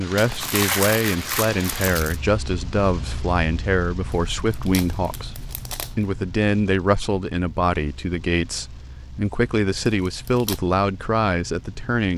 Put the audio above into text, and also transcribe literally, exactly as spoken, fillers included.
The refs gave way and fled in terror, just as doves fly in terror before swift-winged hawks. And with a din they rustled in a body to the gates, and quickly the city was filled with loud cries at the turning